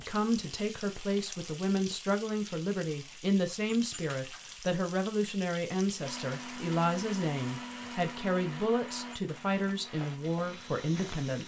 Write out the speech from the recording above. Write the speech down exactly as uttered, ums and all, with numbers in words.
come to take her place with the women struggling for liberty in the same spirit that her revolutionary ancestor, Eliza Zane, had carried bullets to the fighters in the War for Independence.